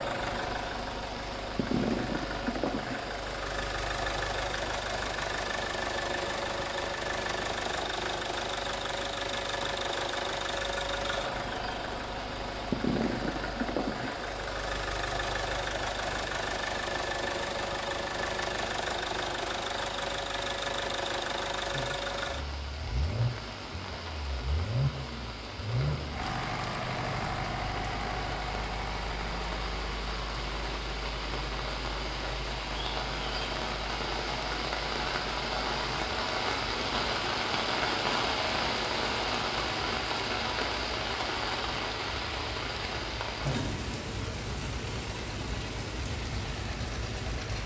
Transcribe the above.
(no speech)